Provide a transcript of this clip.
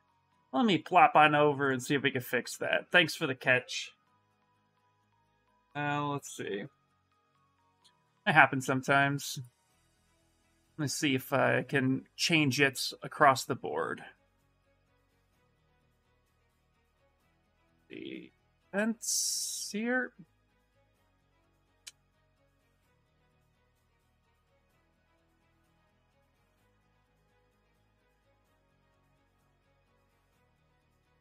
Let me plop on over and see if we can fix that. Thanks for the catch. Let's see. It happens sometimes. Let's see if I can change it across the board. The events here.